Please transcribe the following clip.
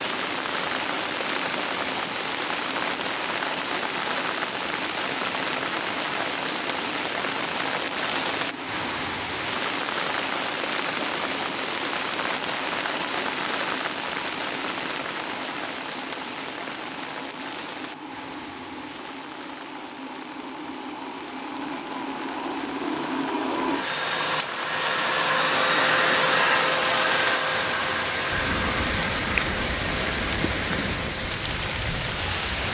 (no speech)